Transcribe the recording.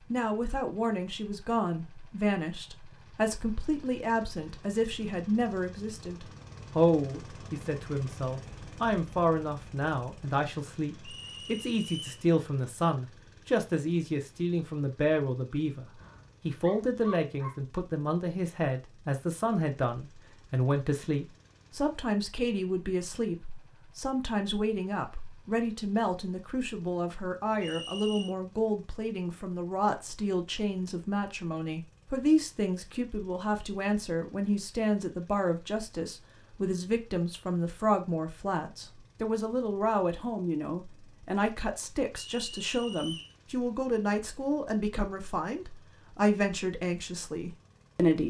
Now, without warning, she was gone, vanished, as completely absent as if she had never existed. "Oh," he said to himself, "I am far enough now, and I shall sleep. It's easy to steal from the sun, just as easy as stealing from the bear or the beaver." He folded the leggings and put them under his head, as the sun had done, and went to sleep. Sometimes Katie would be asleep, sometimes waiting up, ready to melt in the crucible of her ire a little more gold plating from the wrought steel chains of matrimony. For these things Cupid will have to answer when he stands at the bar of justice with his victims from the Frogmore Flats. "There was a little row at home, you know, and I cut sticks just to show them." "You will go to night school and become refined?" I ventured anxiously. "Kennedy,"